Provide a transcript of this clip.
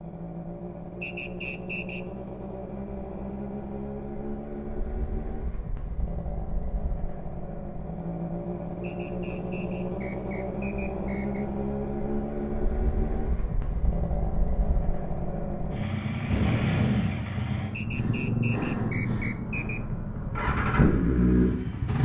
(no speech)